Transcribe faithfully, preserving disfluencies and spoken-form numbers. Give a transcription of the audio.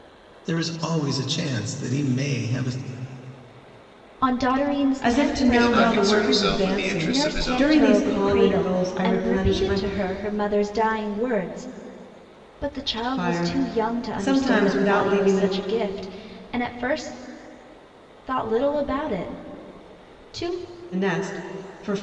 There is always a chance that he may have a... On Dotterine's as if to know how the work was advancing. During these calm intervals, I repeated to her her mother's dying words. But the child Fire. was too young to understand Sometimes without leaving such a gift, and at first thought little about it. Two, the nest.